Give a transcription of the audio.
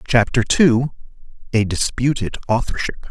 Chapter 2, A Disputed Authorship.